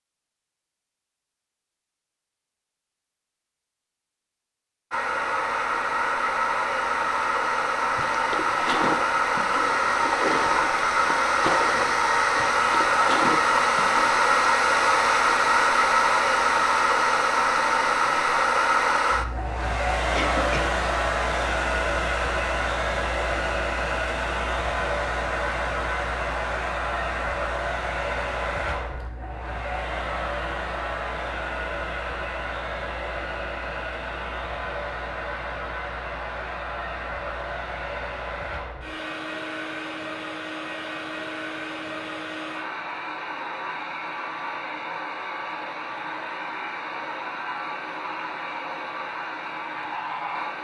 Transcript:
(no speech)